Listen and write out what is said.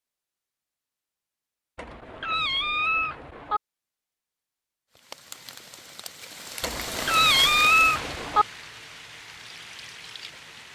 (no speech)